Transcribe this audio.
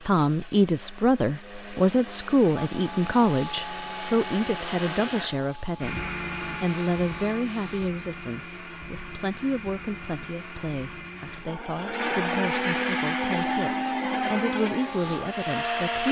Tom, Edith's brother, was at school at Eton College, so Edith had a double share of petting, and led a very happy existence, with plenty of work and plenty of play. They thought could nurse and settle 10 kids, and it was equally evident that